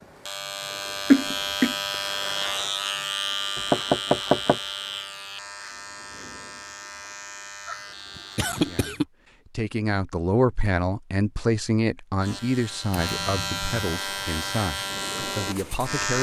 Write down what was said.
Taking out the lower panel and placing it on either side of the petals inside. The apothecary